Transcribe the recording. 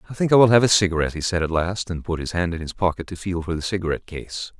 "I think I will have a cigarette," he said at last, and put his hand in his pocket to feel for the cigarette case.